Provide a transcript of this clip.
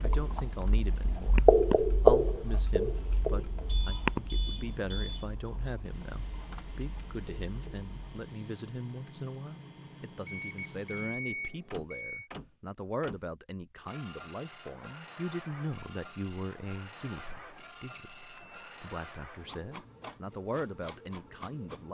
I don't think I'll need him anymore. I'll miss him, but I think it would be better if I don't have him now. Be good to him and let me visit him once in a while. It doesn't even say there are any people there. Not a word about any kind of life form. You didn't know that you were a guinea pig, did you? The Black Doctor said. Not a word about any kind of life